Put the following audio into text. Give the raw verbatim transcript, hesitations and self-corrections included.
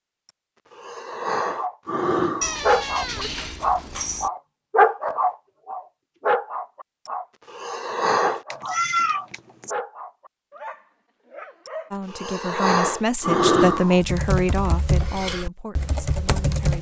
To give Her Highness message that the Major hurried off in all the importance of the momentary